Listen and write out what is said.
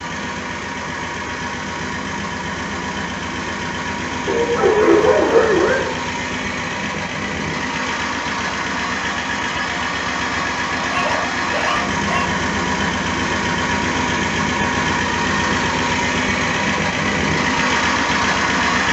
(no speech)